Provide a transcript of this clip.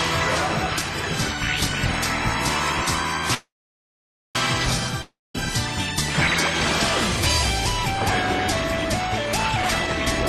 (no speech)